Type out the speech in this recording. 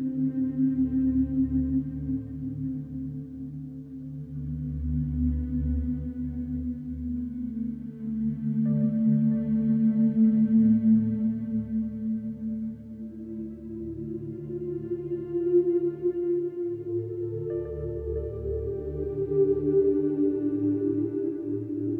(no speech)